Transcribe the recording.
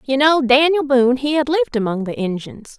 You know, Daniel Boone, he had lived among the Injuns.